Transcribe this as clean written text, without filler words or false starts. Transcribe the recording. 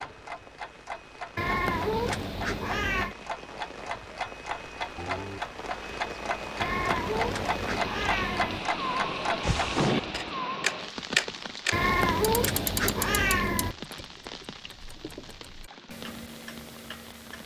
(no speech)